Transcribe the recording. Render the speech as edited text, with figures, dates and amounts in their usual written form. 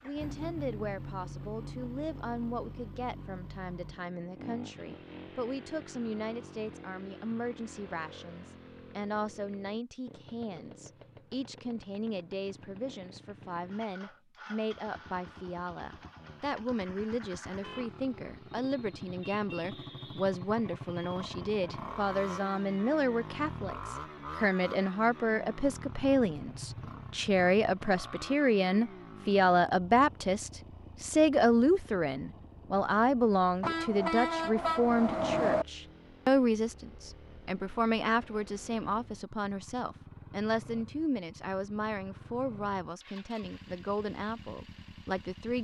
We intended, where possible, to live on what we could get from time to time in the country, but we took some United States Army emergency rations, and also 90 cans, each containing a day's provisions for 5 men, made up by Fiala. That woman, religious and a free thinker, a libertine and gambler, was wonderful in all she did. Father Zahm and Miller were Catholics, Kermit and Harper Episcopalians, Cherry a Presbyterian, Fiala a Baptist, Sig a Lutheran, while I belonged to the Dutch Reformed Church. No resistance, and performing afterwards the same office upon herself. In less than 2 minutes I was miring 4 rivals contending for the golden apple, like the 3